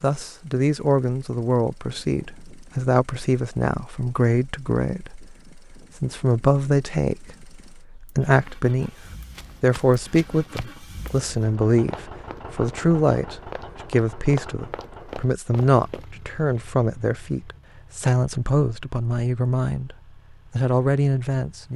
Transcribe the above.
Thus do these organs of the world proceed, as thou perceivest now, from grade to grade, since from above they take, and act beneath. Therefore speak with them, listen and believe, for the true light, which giveth peace to them, permits them not to turn from it their feet. Silence imposed upon my eager mind, that had already in advance